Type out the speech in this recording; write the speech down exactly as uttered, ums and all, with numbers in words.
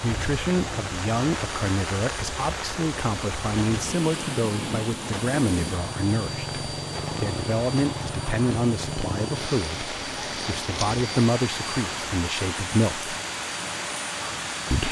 Nutrition of the young of carnivora is obviously accomplished by means similar to those by which the graminivora are nourished. Their development is dependent on the supply of a fluid, which the body of the mother secretes in the shape of milk.